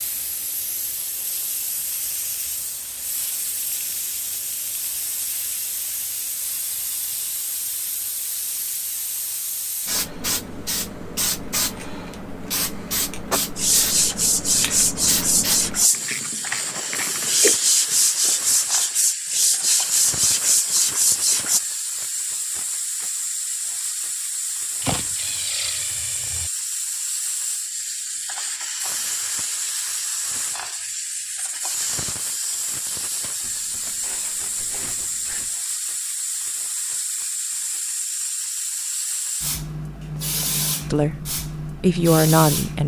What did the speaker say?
If you are naughty and